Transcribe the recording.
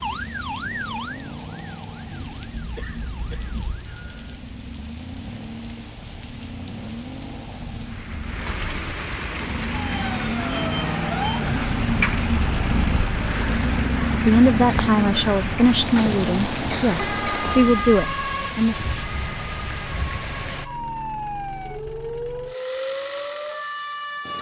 At the end of that time I shall have finished my reading. Yes, we will do it.